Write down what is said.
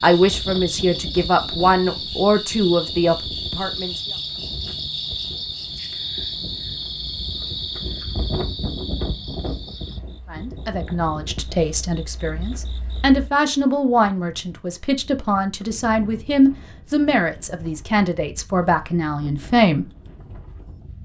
I wish for Monsieur to give up one or two of the apartments. Friend of acknowledged taste and experience, and a fashionable wine merchant was pitched upon to decide with him the merits of these candidates for bacchanalian fame.